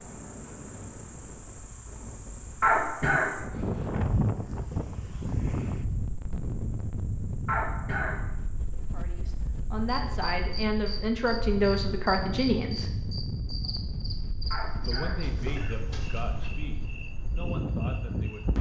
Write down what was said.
On that side, and of interrupting those of the Carthaginians. But when they bade them God speak, no one thought that they would